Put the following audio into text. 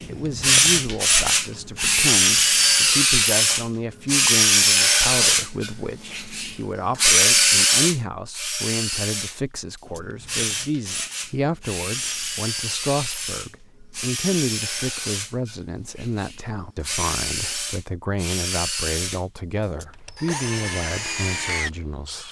It was his usual practice to pretend that he possessed only a few grains of powder with which he would operate in any house where he intended to fix his quarters for the season. He afterwards went to Strasbourg, intending to fix his residence in that town, to find that the grain evaporated altogether, leaving the lad in its original